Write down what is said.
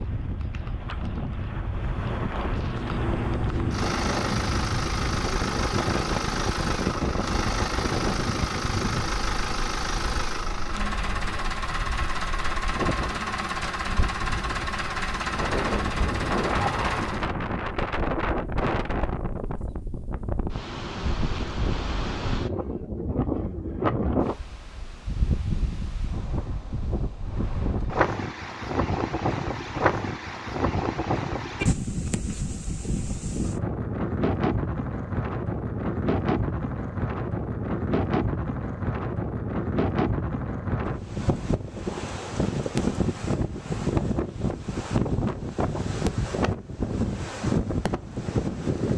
(no speech)